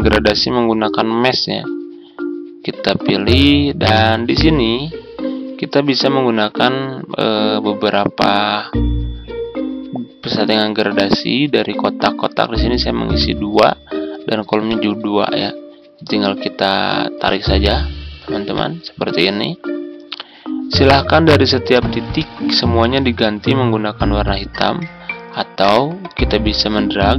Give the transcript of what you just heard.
gradasi menggunakan mesh ya. Kita pilih, dan di sini kita bisa menggunakan beberapa settingan gradasi dari kotak-kotak. Di sini saya mengisi 2 dan kolomnya juga 2 ya. Tinggal kita tarik saja teman-teman seperti ini. Silahkan dari setiap titik semuanya diganti menggunakan warna hitam, atau kita bisa mendrag